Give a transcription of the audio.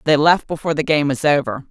They left before the game was over.